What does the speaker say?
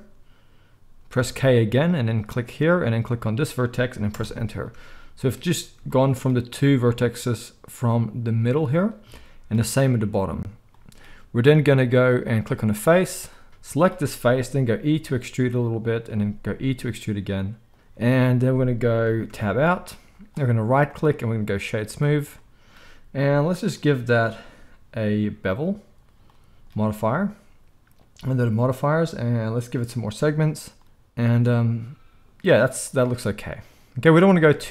Press K again and then click here and then click on this vertex and then press enter. So we've just gone from the 2 vertexes from the middle here and the same at the bottom. We're then gonna go and click on the face, select this face, then go E to extrude a little bit and then go E to extrude again. And then we're gonna go tab out. We're gonna right click and we're gonna go shade smooth. And let's just give that a bevel modifier. And then the modifiers, and let's give it some more segments. And yeah, that looks okay. Okay, we don't want to go